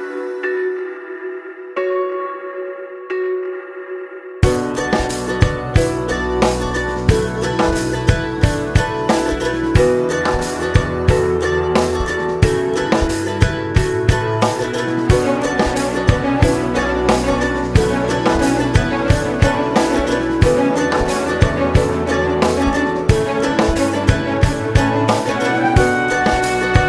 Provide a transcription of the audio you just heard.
(no speech)